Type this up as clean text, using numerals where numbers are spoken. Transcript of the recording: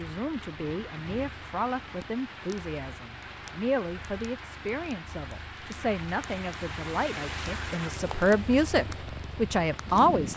presumed to be a mere frolic with enthusiasm, merely for the experience of it, to say nothing of the delight I took in the superb music, which I have always